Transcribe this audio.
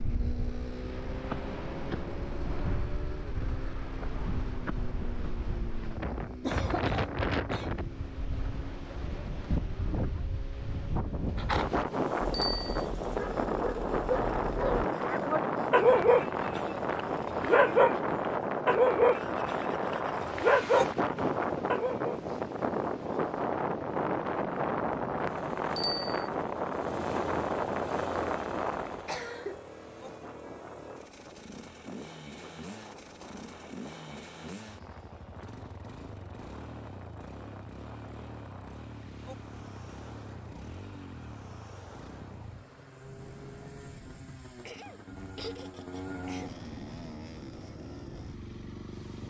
(no speech)